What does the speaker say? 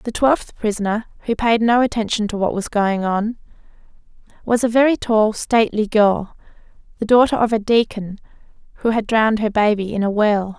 The 12th prisoner, who paid no attention to what was going on, was a very tall, stately girl, the daughter of a deacon, who had drowned her baby in a well.